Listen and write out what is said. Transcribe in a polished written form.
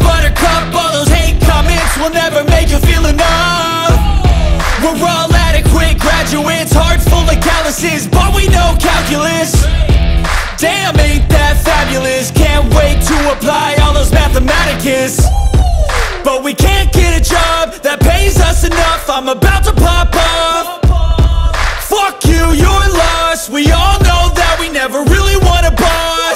Buttercup, all those hate comments will never make you feel enough. We're all adequate graduates, heart full of calluses, but we know calculus. Damn, ain't that fabulous? Can't wait to apply all those mathematicus. But we can't get a job that pays us enough. I'm about to pop off. Fuck you, you're lost. We all know that we never really want to boss.